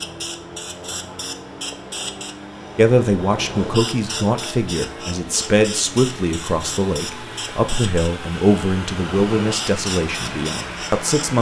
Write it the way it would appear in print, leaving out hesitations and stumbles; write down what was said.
Together they watched Mukoki's gaunt figure as it sped swiftly across the lake, up the hill, and over into the wilderness desolation beyond. About 6 months